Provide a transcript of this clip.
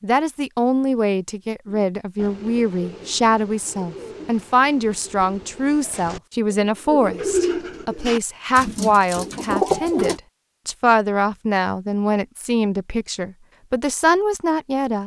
That is the only way to get rid of your weary, shadowy self and find your strong, true self. She was in a forest, a place half wild, half tended. Much farther off now than when it seemed a picture, but the sun was not yet up.